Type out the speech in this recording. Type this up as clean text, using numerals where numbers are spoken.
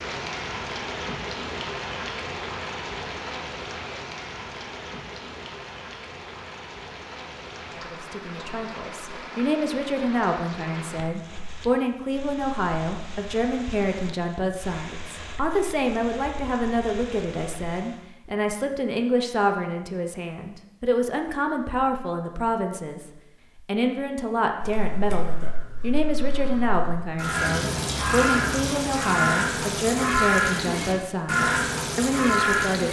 Stooping to trifles. Your name is Richard Hannell, Blenkiron said. Born in Cleveland, Ohio, of German parentage on both sides. All the same, I would like to have another look at it, I said, and I slipped an English sovereign into his hand. But it was uncommon powerful in the provinces, and Inverin Talat daren't meddle with it. Your name is Richard Hannell, Blenkiron said. Born in Cleveland, Ohio, of German parentage on both sides. Irene was regarded